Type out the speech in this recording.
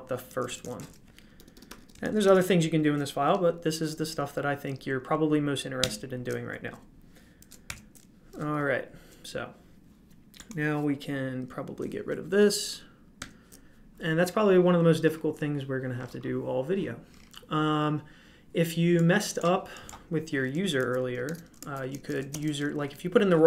the first one. And there's other things you can do in this file, but this is the stuff that I think you're probably most interested in doing right now. All right, so now we can probably get rid of this. And that's probably one of the most difficult things we're going to have to do all video. If you messed up with your user earlier, you could if you put in the